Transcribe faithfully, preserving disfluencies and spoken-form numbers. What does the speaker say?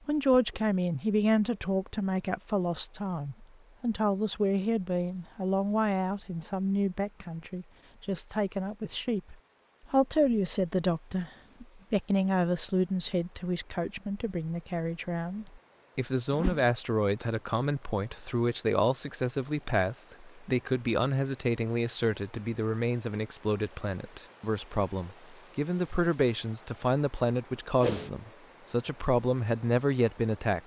When George came in he began to talk to make up for lost time, and told us where he had been, a long way out in some new back country just taken up with sheep. "I'll tell you," said the doctor, beckoning over Sludin's head to his coachman to bring the carriage round. If the zone of asteroids had a common point through which they all successively passed, they could be unhesitatingly asserted to be the remains of an exploded planet. Verse problem. Given the perturbations, to find the planet which causes them. Such a problem had never yet been attacked.